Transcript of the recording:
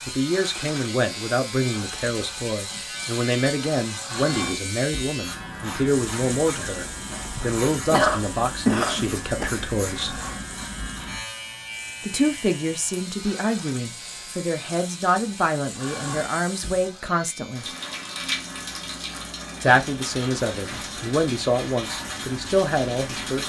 But the years came and went without bringing the careless boy, and when they met again, Wendy was a married woman, and Peter was no more to her than a little dust in the box in which she had kept her toys. The two figures seemed to be arguing, for their heads nodded violently and their arms waved constantly. He acted the same as ever, and Wendy saw at once that he still had all his first